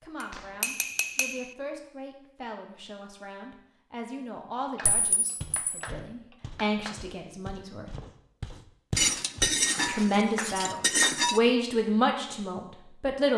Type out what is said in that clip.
Come on, Brown. You'll be a first-rate fellow to show us round. As you know, all the judges, said Billy, anxious to get his money's worth. Tremendous battle, waged with much tumult, but little